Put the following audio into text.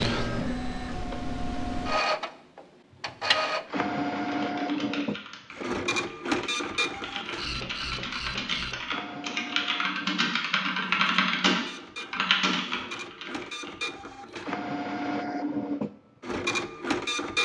(no speech)